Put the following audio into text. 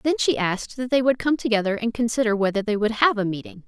Then she asked that they would come together and consider whether they would have a meeting.